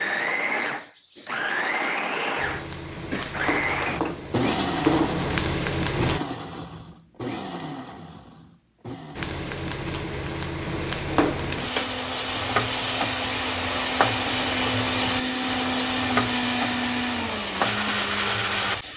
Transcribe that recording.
(no speech)